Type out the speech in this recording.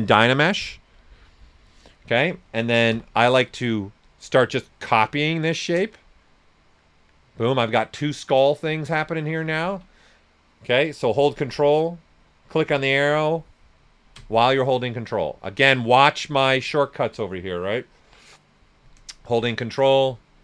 Dynamesh. Okay, and then I like to start just copying this shape. Boom, I've got 2 skull things happening here now. Okay, so hold control, click on the arrow while you're holding control. Again, watch my shortcuts over here, right? Holding control,